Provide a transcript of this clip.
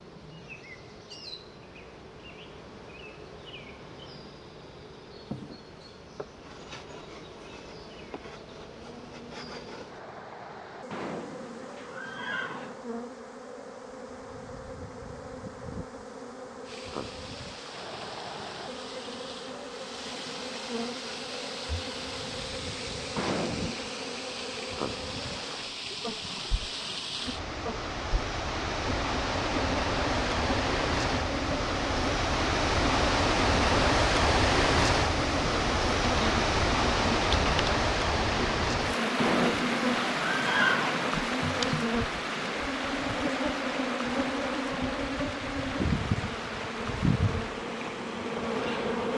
(no speech)